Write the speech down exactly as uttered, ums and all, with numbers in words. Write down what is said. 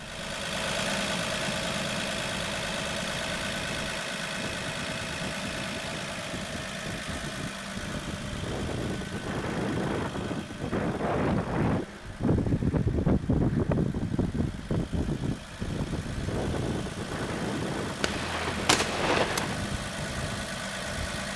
(no speech)